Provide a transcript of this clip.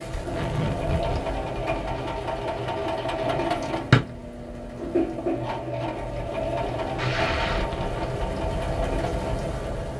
(no speech)